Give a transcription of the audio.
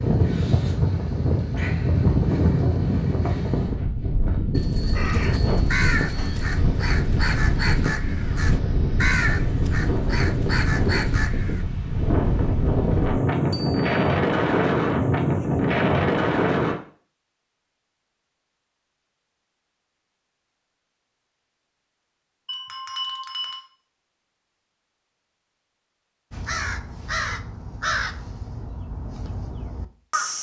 (no speech)